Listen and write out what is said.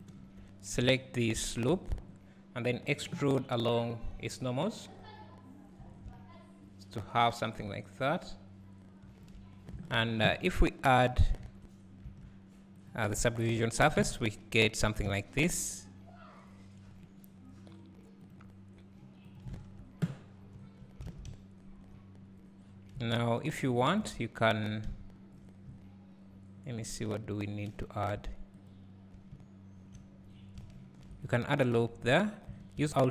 Select this loop and then extrude along its normals to have something like that. And if we add the subdivision surface, we get something like this. Now if you want, you can, let me see, what do we need to add? You can add a loop there. Use Alt